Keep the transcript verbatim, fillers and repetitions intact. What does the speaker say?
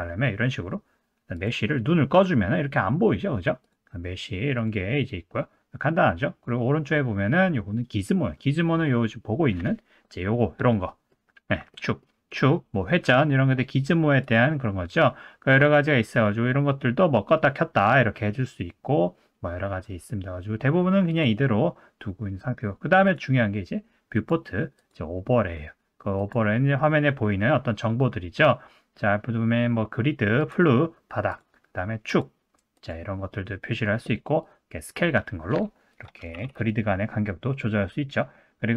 하려면 이런 식으로 메쉬를 눈을 꺼주면 이렇게 안 보이죠, 그죠? 메쉬 이런 게 이제 있고요. 간단하죠. 그리고 오른쪽에 보면은 요거는 기즈모예요. 기즈모는 요 지금 보고 있는 이제 요거 이런 거, 네, 축, 축, 뭐 회전 이런 것들 기즈모에 대한 그런 거죠. 그 여러 가지가 있어가지고 이런 것들도 뭐 껐다 켰다 이렇게 해줄 수 있고 뭐 여러 가지 있습니다. 가지고 대부분은 그냥 이대로 두고 있는 상태고 그 다음에 중요한 게 이제 뷰포트 이제 오버레이예요. 그 오버레이는 화면에 보이는 어떤 정보들이죠. 자, 보면 뭐 그리드, 플루, 바닥, 그 다음에 축, 자 이런 것들도 표시를 할 수 있고 스케일 같은 걸로 이렇게 그리드 간의 간격도 조절할 수 있죠.